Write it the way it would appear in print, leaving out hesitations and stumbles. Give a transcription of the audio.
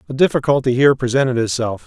A difficulty here presented itself.